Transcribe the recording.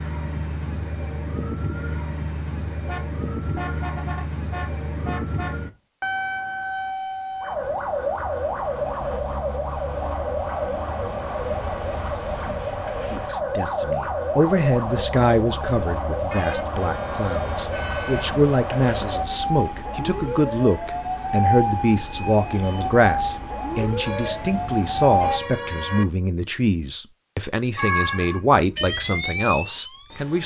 Destiny. Overhead, the sky was covered with vast black clouds, which were like masses of smoke. She took a good look and heard the beasts walking on the grass, and she distinctly saw specters moving in the trees. If anything is made white like something else, can we